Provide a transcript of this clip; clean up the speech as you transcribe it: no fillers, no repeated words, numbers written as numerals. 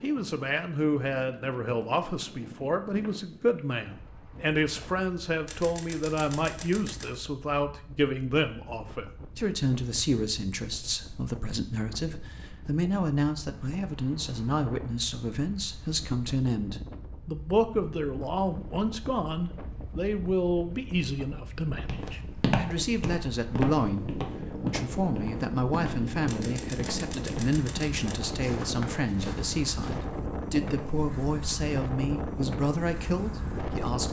He was a man who had never held office before, but he was a good man. And his friends have told me that I might use this without giving them often. To return to the serious interests of the present narrative, I may now announce that my evidence as an eyewitness of events has come to an end. The book of their law once gone, they will be easy enough to manage. I had received letters at Boulogne, which informed me that my wife and family had accepted an invitation to stay with some friends at the seaside. Did the poor boy say of me, "His brother I killed"? He asked